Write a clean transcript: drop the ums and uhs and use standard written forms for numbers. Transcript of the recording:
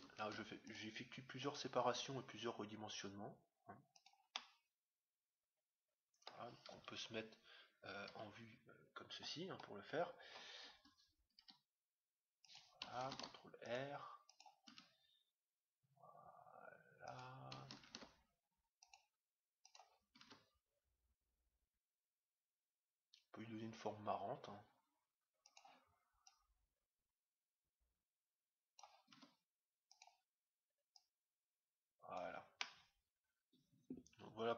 Là, j'effectue plusieurs séparations et plusieurs redimensionnements. Voilà, on peut se mettre en vue comme ceci pour le faire. Voilà, CTRL R. Voilà. On peut lui donner une forme marrante. Voilà. Donc voilà